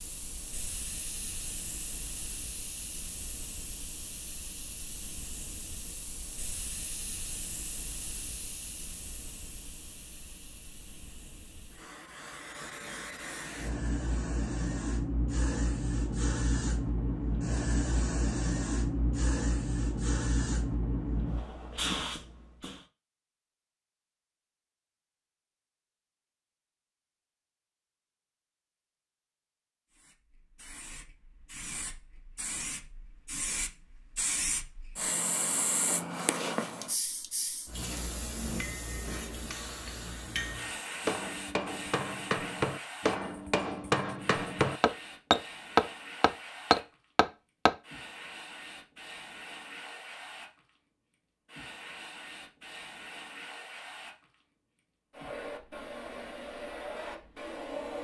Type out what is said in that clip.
(no speech)